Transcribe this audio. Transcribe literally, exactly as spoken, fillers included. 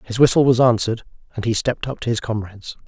His whistle was answered, and he stepped up to his comrades.